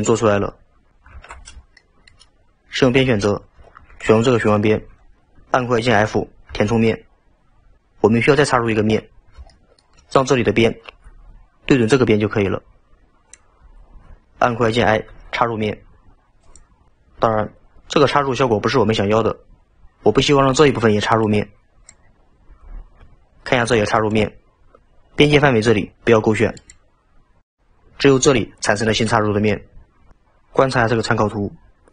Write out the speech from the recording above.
做出来了，使用边选择，选用这个循环边，按快键 F 填充面。我们需要再插入一个面，让这里的边对准这个边就可以了。按快键 I 插入面。当然，这个插入效果不是我们想要的，我不希望让这一部分也插入面。看一下这也插入面，边界范围这里不要勾选，只有这里产生了新插入的面。观察一下这个参考图，